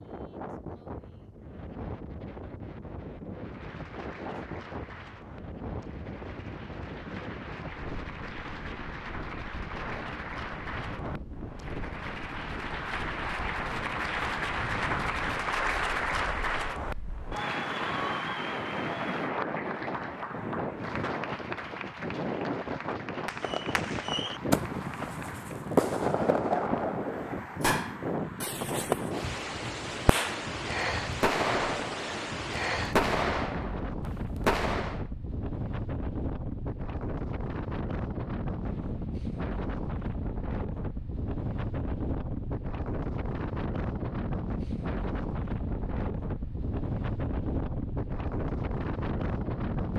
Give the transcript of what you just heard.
(no speech)